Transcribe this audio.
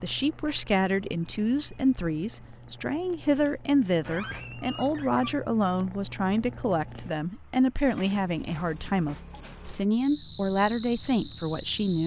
The sheep were scattered in 2s and 3s, straying hither and thither, and old Roger alone was trying to collect them, and apparently having a hard time of it. Simeon or Latter-day Saint, for what she knew.